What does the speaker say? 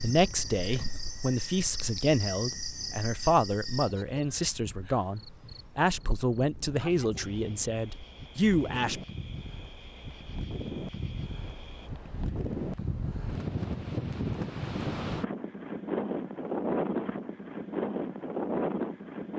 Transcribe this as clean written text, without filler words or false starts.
The next day, when the feast was again held, and her father, mother, and sisters were gone, Ashputtel went to the hazel tree and said: "You,